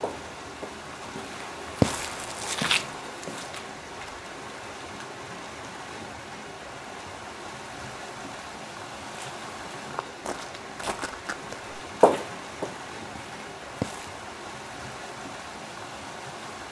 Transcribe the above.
(no speech)